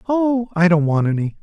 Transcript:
Oh, I don't want any.